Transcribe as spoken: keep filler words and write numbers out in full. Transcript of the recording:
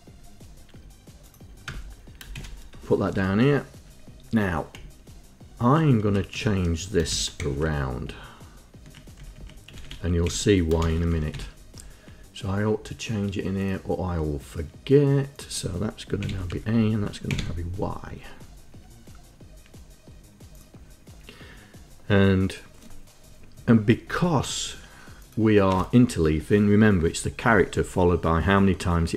Put that down here. Now, I'm going to change this around. And you'll see why in a minute. So I ought to change it in here or I will forget. So that's going to now be A and that's going to now be Y. And, and because we are interleaving, remember it's the character followed by how many times